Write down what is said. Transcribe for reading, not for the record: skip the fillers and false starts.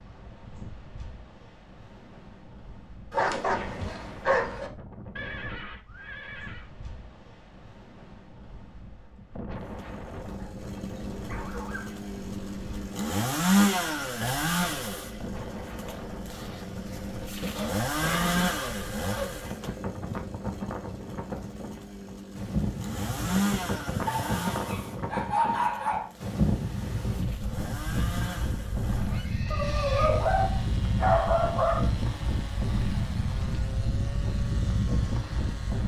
(no speech)